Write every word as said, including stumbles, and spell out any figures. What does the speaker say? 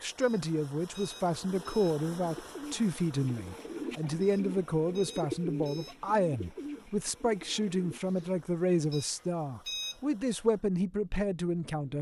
extremity of which was fastened a cord of about two feet in length, and to the end of the cord was fastened a ball of iron, with spikes shooting from it like the rays of a star. With this weapon he prepared to encounter